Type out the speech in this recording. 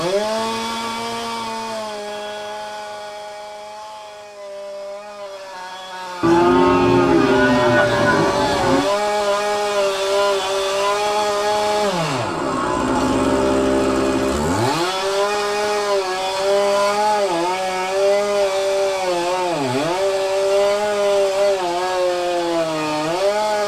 (no speech)